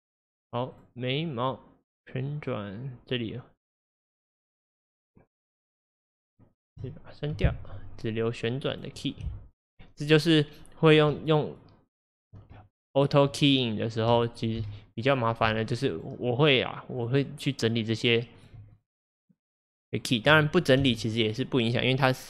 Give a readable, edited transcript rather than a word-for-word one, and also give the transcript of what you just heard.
好，眉毛旋转这里，删掉，只留旋转的 key。这就是会用 auto keying 的时候，其实比较麻烦的，就是我会去整理这些 key。当然不整理其实也是不影响，因为它